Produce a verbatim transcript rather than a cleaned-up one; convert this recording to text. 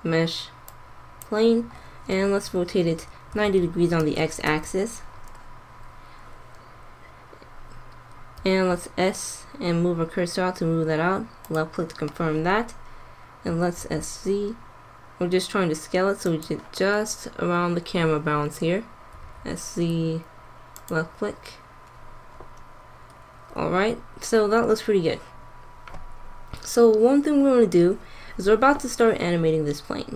mesh plane, and let's rotate it ninety degrees on the x-axis. And let's S and move our cursor out to move that out. Left click to confirm that. And let's S Z. We're just trying to scale it so we get just around the camera bounds here. S Z, left click. Alright, so that looks pretty good. So one thing we're going to do is we're about to start animating this plane.